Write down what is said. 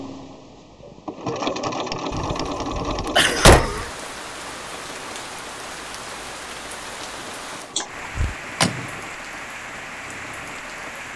(no speech)